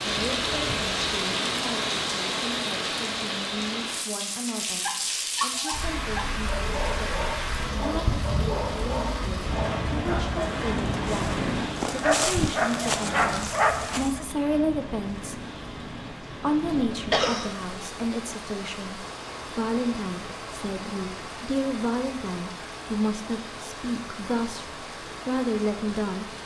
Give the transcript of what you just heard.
one another, and different versions of each other, and not to which the feeling lies. The definition of a house necessarily depends on the nature of the house and its situation. Valentine, said he, dear Valentine, you must not speak thus. Rather let me die,